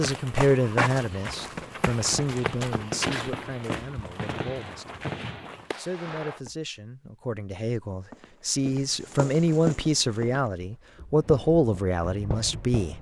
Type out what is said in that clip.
As a comparative anatomist, from a single bone, sees what kind of animal it holds. So the metaphysician, according to Hegel, sees from any one piece of reality what the whole of reality must be.